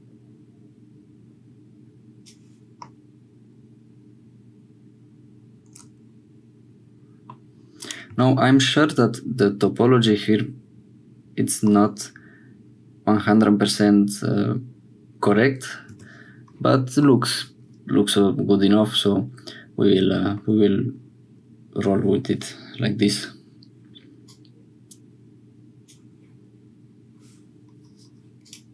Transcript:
Now I'm sure that the topology here it's not 100% correct, but looks good enough, so we will roll with it like this.